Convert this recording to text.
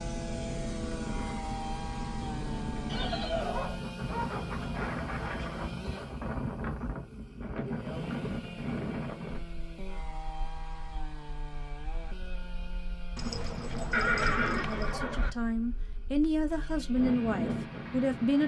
At such a time, any other husband and wife would have been